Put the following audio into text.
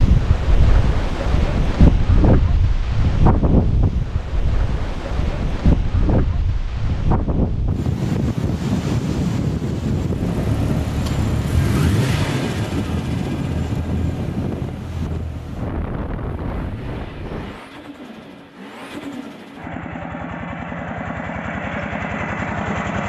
(no speech)